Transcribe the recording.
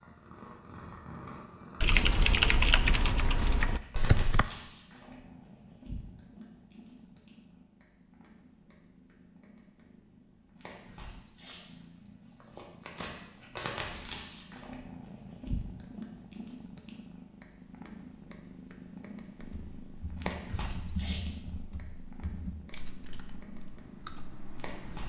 (no speech)